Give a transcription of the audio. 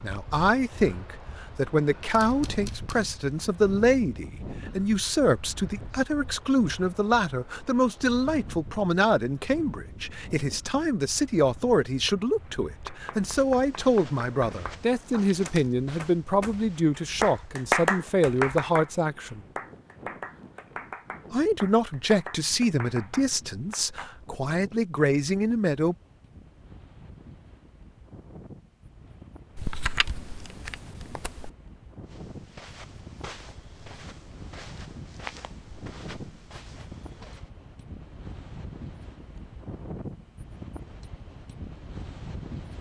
Now, I think that when the cow takes precedence of the lady and usurps to the utter exclusion of the latter the most delightful promenade in Cambridge, it is time the city authorities should look to it. And so I told my brother. Death, in his opinion, had been probably due to shock and sudden failure of the heart's action. I do not object to see them at a distance, quietly grazing in a meadow.